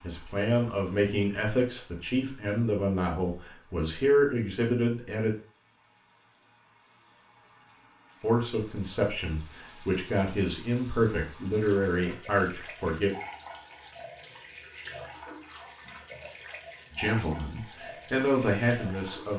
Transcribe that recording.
His plan of making ethics the chief end of a novel was here exhibited at its force of conception, which got his imperfect literary art forgiven. Gentlemen, and though the happiness of